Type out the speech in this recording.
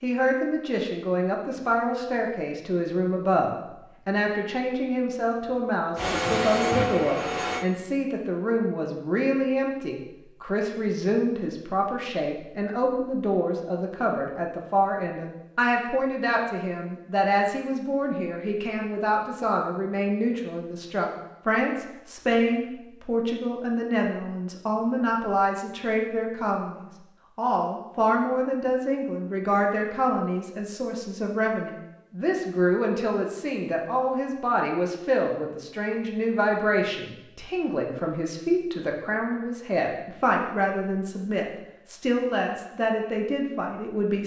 He heard the magician going up the spiral staircase to his room above, and after changing himself to a mouse to slip under the door and see that the room was really empty, Chris resumed his proper shape and opened the doors of the cupboard at the far end of the room. I have pointed out to him that as he was born here he can without dishonour remain neutral in the struggle. France, Spain, Portugal, and the Netherlands all monopolize the trade of their colonies. All, far more than does England, regard their colonies as sources of revenue. This grew until it seemed that all his body was filled with the strange new vibration, tingling from his feet to the crown of his head. Fight rather than submit, still less that if they did fight it would be